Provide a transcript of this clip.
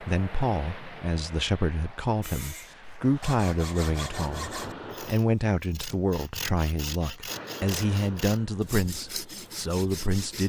Then Paul, as the shepherd had called him, grew tired of living at home, and went out into the world to try his luck. As he had done to the prince, so the prince did